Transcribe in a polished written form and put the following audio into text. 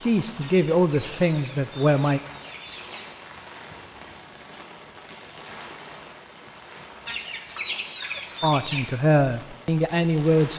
keys to give all the things that were my... Parting to her. Any words